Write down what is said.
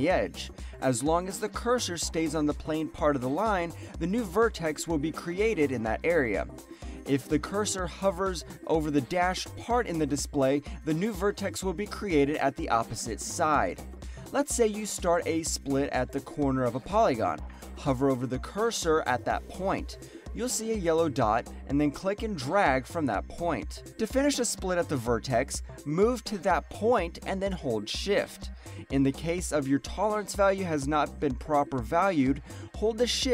the edge. As long as the cursor stays on the plane part of the line, the new vertex will be created in that area. If the cursor hovers over the dashed part in the display, the new vertex will be created at the opposite side. Let's say you start a split at the corner of a polygon. Hover over the cursor at that point. You'll see a yellow dot, and then click and drag from that point. To finish a split at the vertex, move to that point and then hold Shift. In the case of your tolerance value has not been properly valued, hold the Shift